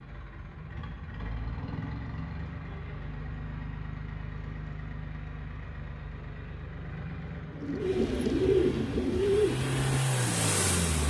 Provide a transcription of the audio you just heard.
(no speech)